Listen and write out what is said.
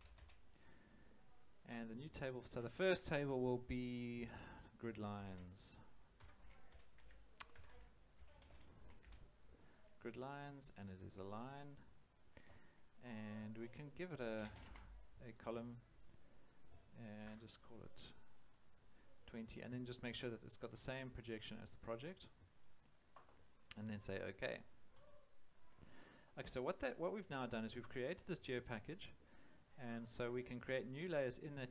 And the new table, so the first table will be grid lines. Grid lines, and it is a line. And we can give it a column and just call it 20, and then just make sure that it's got the same projection as the project, and then say OK. Okay, so what we've now done is we've created this geo package, and so we can create new layers in that